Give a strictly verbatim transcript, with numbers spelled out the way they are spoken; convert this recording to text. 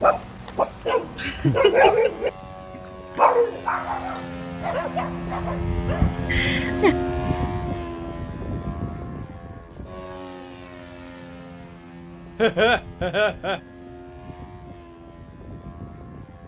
(no speech)